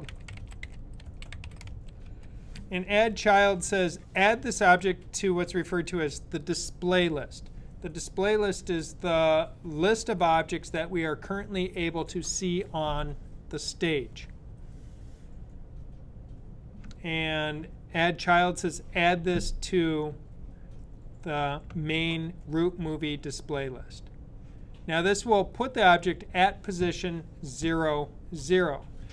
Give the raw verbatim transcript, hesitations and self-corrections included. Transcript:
And add child says, add this object to what's referred to as the display list. The display list is the list of objects that we are currently able to see on the stage. And add child says, add this to the main root movie display list. Now this will put the object at position zero, zero.